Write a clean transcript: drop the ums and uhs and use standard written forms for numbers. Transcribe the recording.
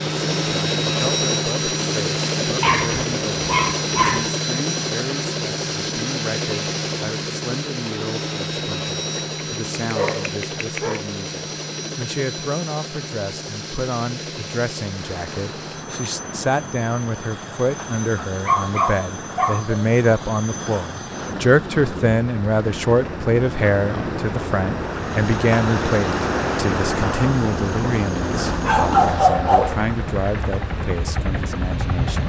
However, above the living village, some strange airy steps were being erected out of slender needles or splinters, to the sound of this whispered music. When she had thrown off her dress and put on a dressing jacket, she sat down with her foot under her on the bed that had been made up on the floor, jerked her thin and rather short plait of hair to the front, and began replaiting it. "To this continual delirium," thought Prince Andrew, trying to drive that face from his imagination.